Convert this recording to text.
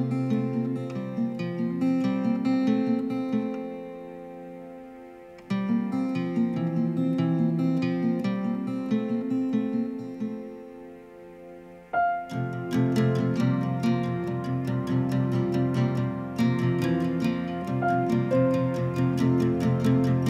(no speech)